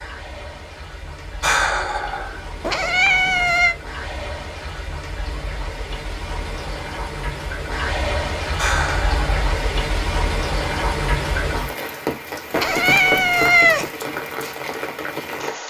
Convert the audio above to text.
(no speech)